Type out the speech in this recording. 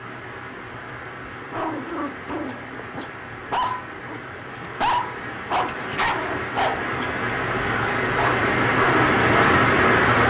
(no speech)